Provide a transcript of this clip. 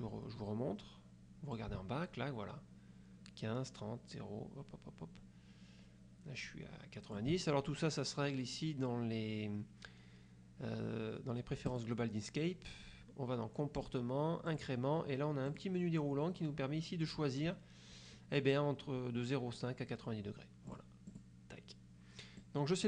je vous remontre. Vous regardez en bas, là, voilà. 15, 30, 0, hop, hop, hop, hop. Là, je suis à 90. Alors tout ça, ça se règle ici dans les préférences globales d'Inkscape. On va dans comportement, incrément, et là on a un petit menu déroulant qui nous permet ici de choisir entre de 0,5 à 90 degrés. Voilà. Tac. Donc je sais